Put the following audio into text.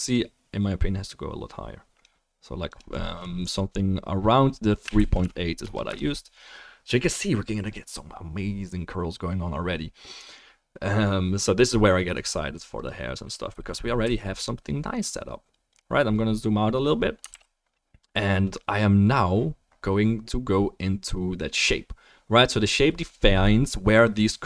C, in my opinion, has to go a lot higher. So like something around the 3.8 is what I used. So you can see we're gonna get some amazing curls going on already. So this is where I get excited for the hairs and stuff, because we already have something nice set up. Right, I'm gonna zoom out a little bit. And I am now going to go into that shape. Right, so the shape defines where these